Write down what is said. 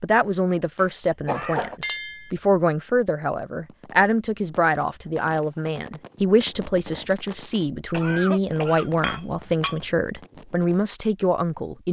But that was only the first step in their plans. Before going further, however, Adam took his bride off to the Isle of Man. He wished to place a stretch of sea between Mimi and the White Worm while things matured. "When we must take your uncle